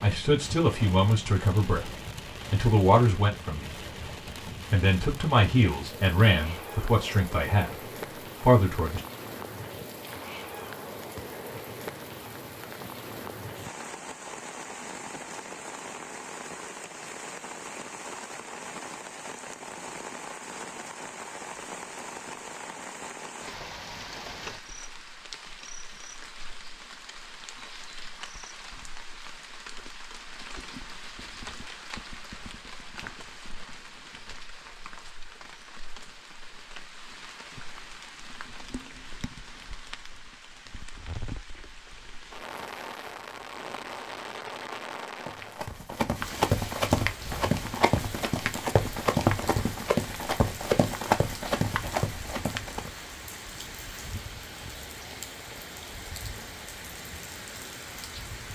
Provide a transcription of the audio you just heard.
I stood still a few moments to recover breath, until the waters went from me, and then took to my heels and ran, with what strength I had, farther toward the